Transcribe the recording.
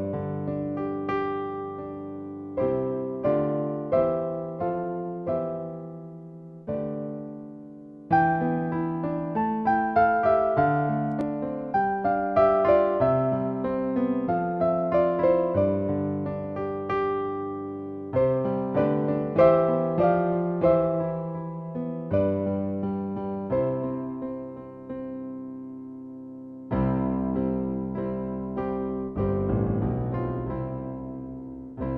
(no speech)